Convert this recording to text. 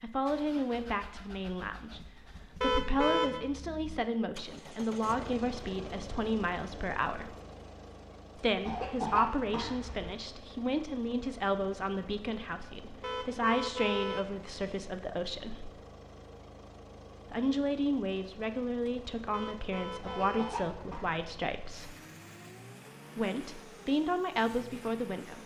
I followed him and went back to the main lounge. The propeller was instantly set in motion, and the log gave our speed as 20 miles per hour. Then, his operations finished, he went and leaned his elbows on the beacon housing, his eyes straying over the surface of the ocean. The undulating waves regularly took on the appearance of watered silk with wide stripes. Went, leaned on my elbows before the window,